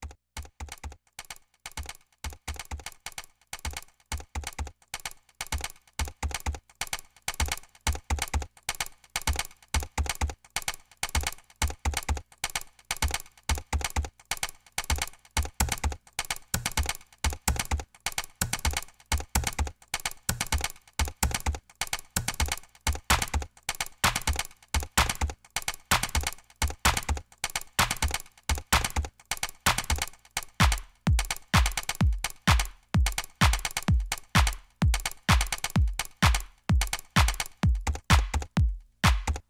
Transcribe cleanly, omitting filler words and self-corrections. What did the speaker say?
(no speech)